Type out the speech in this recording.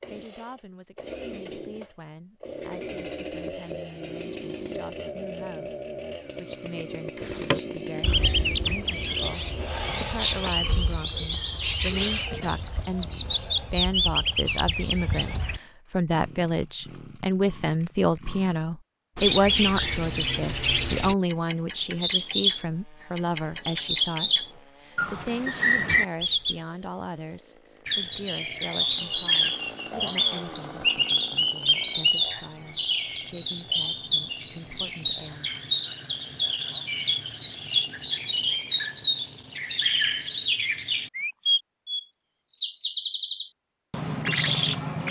Major Dobbin was exceedingly pleased when, as he was superintending the arrangements of Dawes's new house, which the Major insisted should be very neat and comfortable, the cart arrived in Brompton, bringing the trucks and bandboxes of the immigrants from that village, and with them the old piano. It was not George's gift, the only one which she had received from her lover, as she thought. The thing she had cherished beyond all others, her dearest relic and prize, could have meant anything but pleasant, my dear, answered the sire, shaking his head with an important air.